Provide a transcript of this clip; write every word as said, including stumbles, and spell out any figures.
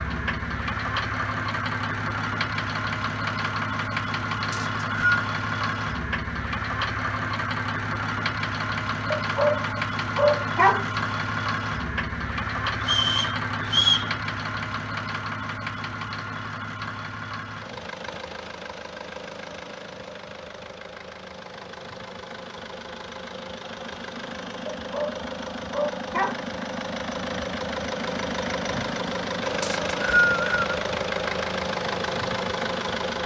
(no speech)